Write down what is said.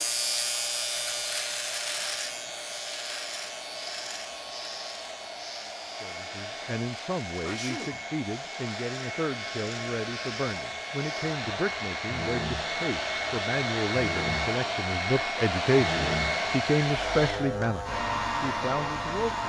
And in some way we succeeded in getting a third kiln ready for burning. When it came to brickmaking, their distaste for manual labor and selection of book education became especially manifest. We found that the local